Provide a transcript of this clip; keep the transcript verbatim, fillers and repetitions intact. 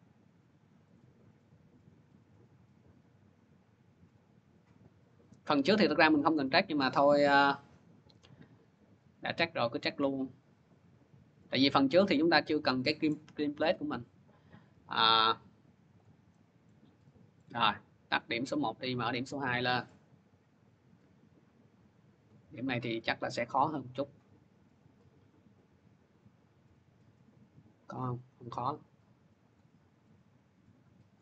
Phần trước thì thực ra mình không cần track, nhưng mà thôi đã track rồi cứ track luôn. Tại vì phần trước thì chúng ta chưa cần cái clean plate của mình. À, rồi tắt điểm số một đi, mở điểm số hai lên. Điểm này thì chắc là sẽ khó hơn một chút. Có không? Không khó.